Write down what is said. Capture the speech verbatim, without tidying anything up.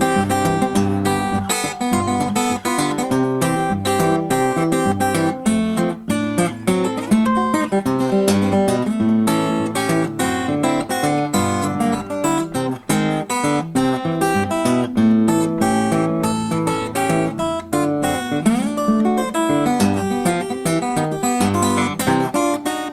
(no speech)